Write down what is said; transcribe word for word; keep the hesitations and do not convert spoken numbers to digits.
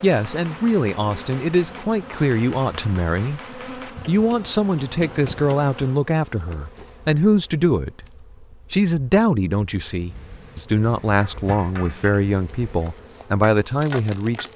Yes, and really, Austin, it is quite clear you ought to marry. You want someone to take this girl out and look after her. And who's to do it? She's a dowdy, don't you see? Do not last long with very young people, and by the time we had reached